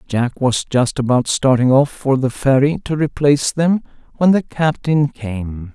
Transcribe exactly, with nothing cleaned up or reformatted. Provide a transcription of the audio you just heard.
Jack was just about starting off for the ferry to replace them when the captain came.